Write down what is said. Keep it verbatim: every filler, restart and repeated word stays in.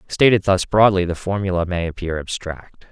Stated thus broadly, the formula may appear abstract.